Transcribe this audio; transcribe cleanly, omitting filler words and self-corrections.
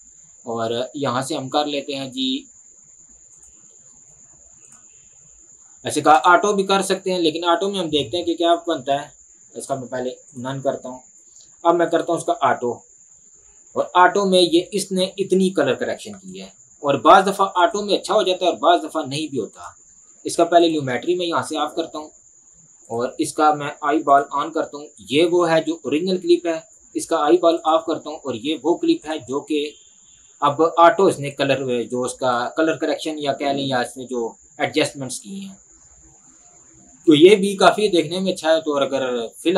और यहाँ से हम कर लेते हैं जी, ऐसे कहा ऑटो भी कर सकते हैं, लेकिन ऑटो में हम देखते हैं कि क्या बनता है। इसका मैं पहले नन करता हूँ, अब मैं करता हूँ उसका ऑटो, और ऑटो में ये इसने इतनी कलर करेक्शन की है, और बाज़ दफ़ा ऑटो में अच्छा हो जाता है और बाज़ दफ़ा नहीं भी होता। इसका पहले ल्यूमेट्री में यहाँ से ऑफ करता हूँ और इसका मैं आई बॉल ऑन करता हूँ। ये वो है जो ओरिजिनल क्लिप है, इसका आई बॉल ऑफ करता हूँ, और ये वो क्लिप है जो कि अब ऑटो इसने कलर जो उसका कलर करेक्शन या कह लें या इसने जो एडजस्टमेंट्स किए हैं, तो ये भी काफ़ी देखने में अच्छा है। तो अगर फिलहाल